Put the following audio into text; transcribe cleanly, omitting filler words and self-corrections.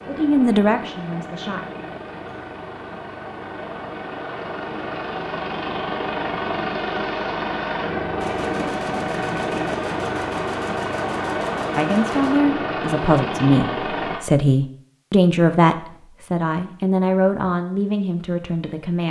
looking in the direction was the shot. Dragons down there is a puzzle to me, said he. Danger of that, said I, and then I rode on, leaving him to return to the command.